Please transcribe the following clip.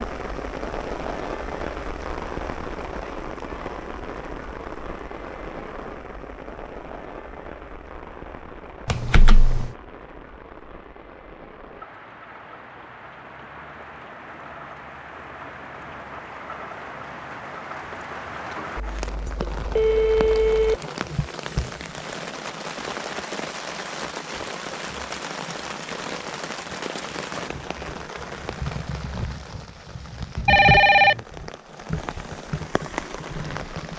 (no speech)